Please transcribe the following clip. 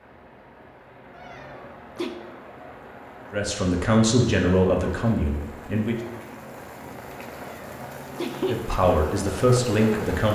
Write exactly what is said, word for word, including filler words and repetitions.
Address from the Council General of the Commune, in which the power is the first link of the Council